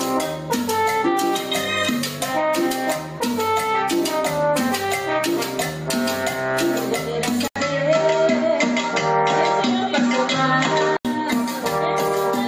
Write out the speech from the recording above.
(no speech)